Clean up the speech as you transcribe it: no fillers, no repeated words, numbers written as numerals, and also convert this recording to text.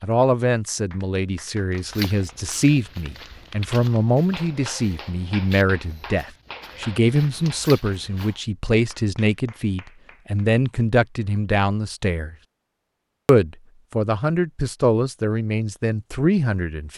"At all events," said Milady seriously, "he has deceived me, and from the moment he deceived me, he merited death." She gave him some slippers in which he placed his naked feet, and then conducted him down the stairs. "Good. For the 100 pistoles there remains then 350.